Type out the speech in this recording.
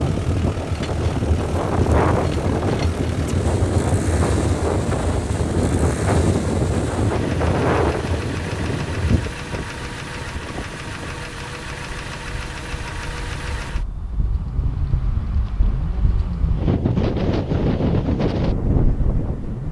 (no speech)